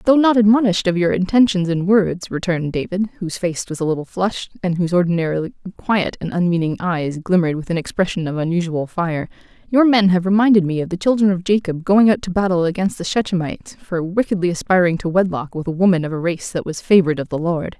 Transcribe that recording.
"Though not admonished of your intentions in words," returned David, whose face was a little flushed, and whose ordinarily quiet and unmeaning eyes glimmered with an expression of unusual fire, "your men have reminded me of the children of Jacob going out to battle against the Shechemites, for wickedly aspiring to wedlock with a woman of a race that was favored of the Lord.